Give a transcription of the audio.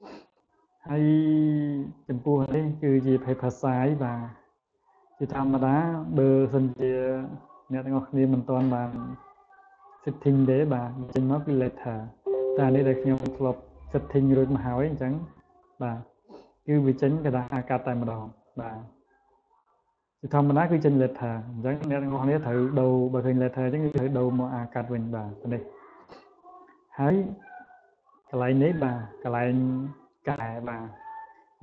hay chấm pua đấy cứ gì phải phá sái và chỉ tham mà đá bơ sân chia nè ngọc ni mình toàn bàn setting đấy bà trên mắt bị lệch thả ta đây là nhau flop setting rồi mà hỏi chẳng bà cứ bị chấn cái đá cắt tay mà đòn bà chỉ tham mà đá cứ trên lệch thả chẳng nè ngọc ni thử đầu bà hình lệch thả chẳng thử đầu mà cắt mình bà đây hãy cái này nấy bà cái này cài bà